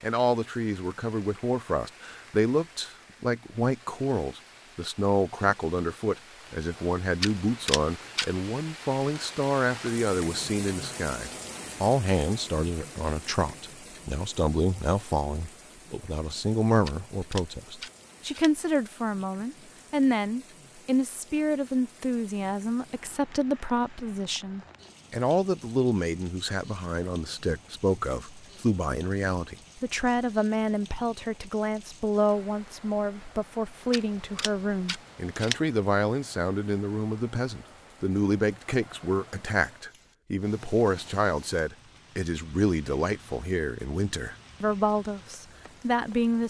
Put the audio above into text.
and all the trees were covered with hoarfrost. They looked like white corals. The snow crackled underfoot as if one had new boots on, and one falling star after the other was seen in the sky. All hands started on a trot, now stumbling, now falling, but without a single murmur or protest. She considered for a moment, and then, in a spirit of enthusiasm, accepted the proposition. And all that the little maiden who sat behind on the stick spoke of flew by in reality. The tread of a man impelled her to glance below once more before fleeting to her room. In the country, the violin sounded in the room of the peasant. The newly baked cakes were attacked. Even the poorest child said, "It is really delightful here in winter." Verbaldos, that being the